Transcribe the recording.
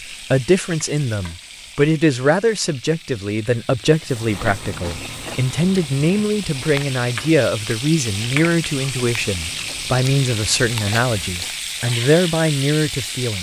a difference in them, but it is rather subjectively than objectively practical, intended namely to bring an idea of the reason nearer to intuition by means of a certain analogy, and thereby nearer to feeling.